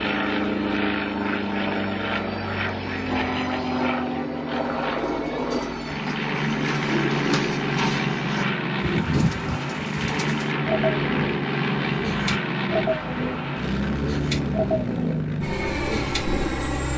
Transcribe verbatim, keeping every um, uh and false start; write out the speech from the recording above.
(no speech)